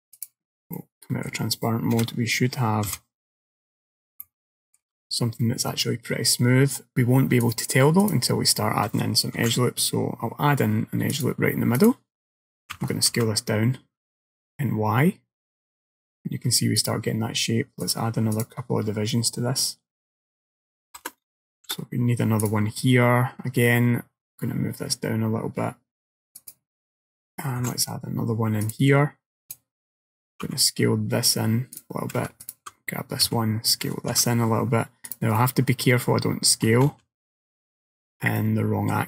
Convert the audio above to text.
come out of transparent mode, we should have something that's actually pretty smooth. We won't be able to tell though until we start adding in some edge loops, so I'll add in an edge loop right in the middle. I'm going to scale this down in Y. You can see we start getting that shape. Let's add another couple of divisions to this. So we need another one here. Again, I'm going to move this down a little bit. And let's add another one in here. I'm going to scale this in a little bit. Grab this one, scale this in a little bit. Now I have to be careful I don't scale in the wrong